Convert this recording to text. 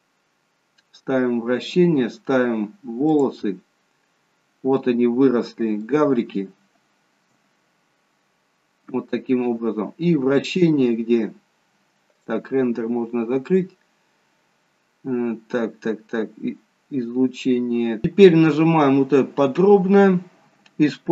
Ставим вращение, ставим волосы. Вот они выросли, гаврики. Вот таким образом. И вращение, где... Так, рендер можно закрыть. Так. Излучение. Теперь нажимаем вот это подробное.